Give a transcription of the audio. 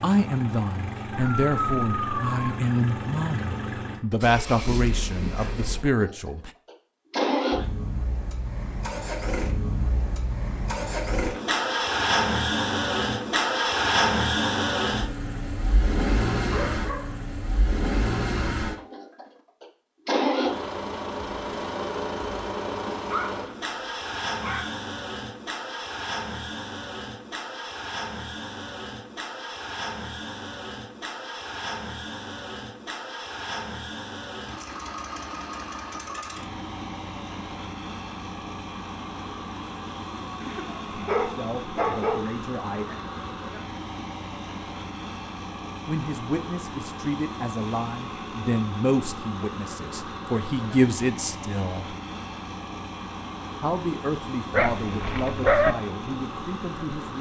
I am thine, and therefore I am mine. The vast operation of the spiritual. The greater I am. When his witness is treated as a lie, then most he witnesses, for he gives it still. How the earthly father would love a child who would creep into his